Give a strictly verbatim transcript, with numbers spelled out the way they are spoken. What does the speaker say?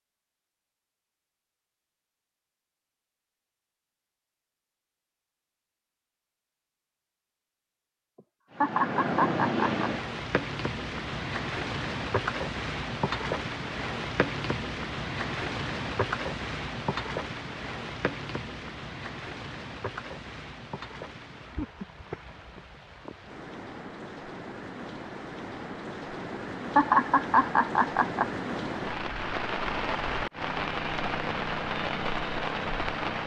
(no speech)